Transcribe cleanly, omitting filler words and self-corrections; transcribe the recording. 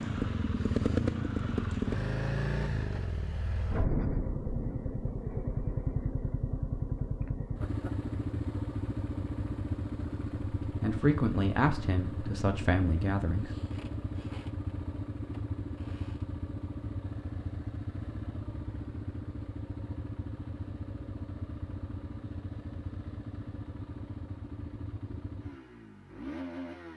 and frequently asked him to such family gatherings.